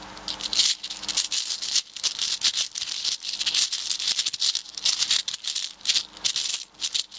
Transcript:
(no speech)